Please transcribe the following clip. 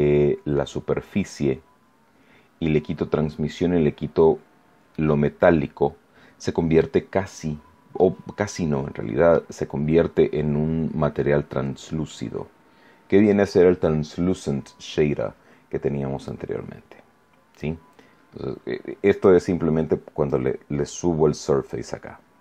la superficie y le quito transmisión y le quito lo metálico, se convierte casi no, en realidad se convierte en un material translúcido, que viene a ser el Translucent Shader que teníamos anteriormente, ¿sí? Entonces, esto es simplemente cuando le subo el surface acá.